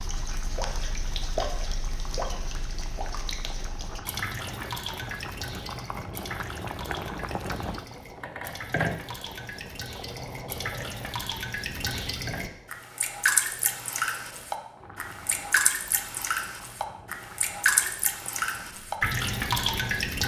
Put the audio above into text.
(no speech)